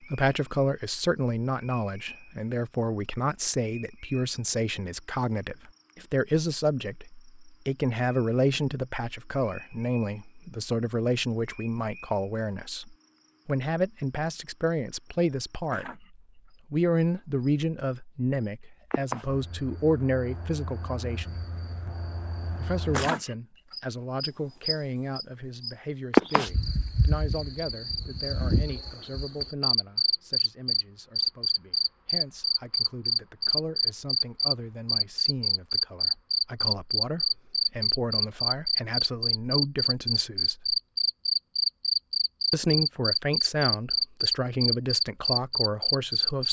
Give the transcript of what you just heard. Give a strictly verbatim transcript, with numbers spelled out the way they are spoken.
A patch of color is certainly not knowledge, and therefore we cannot say that pure sensation is cognitive. If there is a subject, it can have a relation to the patch of color, namely, the sort of relation which we might call awareness. When habit and past experience play this part, we are in the region of mnemic as opposed to ordinary physical causation. Professor Watson, as a logical carrying out of his behaviorist theory, denies altogether that there are any observable phenomena such as images are supposed to be. Hence, I concluded that the color is something other than my seeing of the color. I call up water and pour it on the fire, and absolutely no difference ensues. Listening for a faint sound, the striking of a distant clock or a horse's hoofs,